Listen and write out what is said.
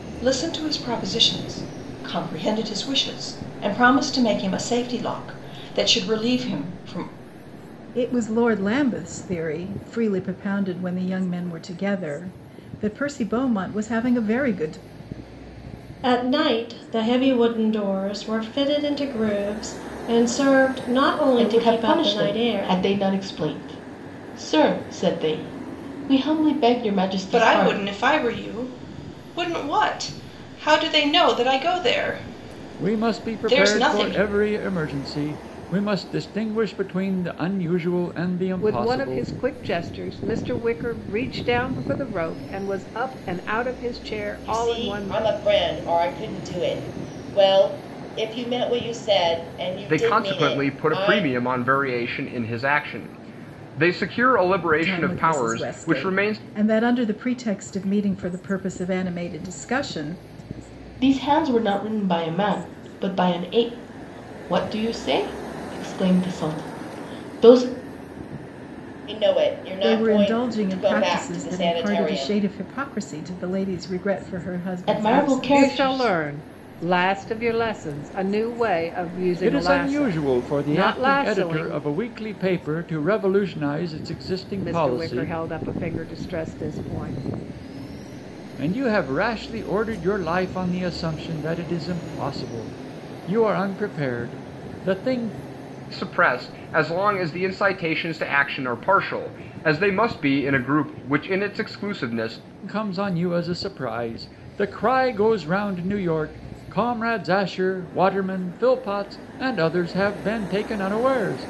listened to his propositions, comprehended his wishes, and promised to make him a safety lock that should relieve him from... It was Lord Lambeth's theory, freely propounded when the young men were together, that Percy Beaumont was having a very good... At night, the heavy wooden doors were fitted into grooves and served not only to keep out the night air... had they not explained. "Sir," said they, "we humbly beg your Majesty's pardon." "But I wouldn't if I were you." "Wouldn't what? How do they know that I go there?" "We must be prepared for every emergency. We must distinguish between the unusual and the impossible." With one of his quick gestures, Mr. Wicker reached down for the rope and was up and out of his chair all in one moment. "I'm a friend, or I couldn't do it." "Well, if you meant what you said, and you did mean it..." They consequently put a premium on variation in his action. They secure a liberation of powers, which remains... And that under the pretext of meeting for the purpose of animated discussion... These hands were not written by a man, but by an ape. "What do you say?" exclaimed the Sultan. "Those..." "You know it. You're not going to go back to the sanitarium." They were indulging in practices that imparted a shade of hypocrisy to the lady's regret for her husband's admirable characters. "You shall learn, last of your lessons, a new way of using a lasso. It is unusual for the acting editor of a weekly paper to revolutionize its existing policy." Mr. Wicker held up a finger to stress this point. "And you have rashly ordered your life on the assumption that it is impossible. You are unprepared. The thing..." Suppressed as long as the incitations to action are partial, as they must be in a group which in its exclusiveness comes on you as a surprise. The cry goes round New York. Comrades Asher, Waterman, Philpotts, and others have been taken unawares.